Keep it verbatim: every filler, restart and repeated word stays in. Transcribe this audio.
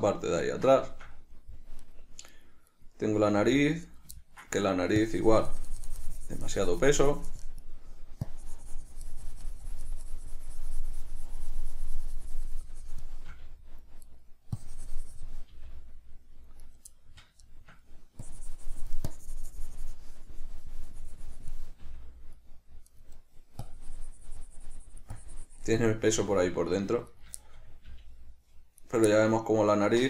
parte de ahí atrás. Tengo la nariz, que la nariz igual, demasiado peso. Tiene el peso por ahí por dentro. Pero ya vemos como la nariz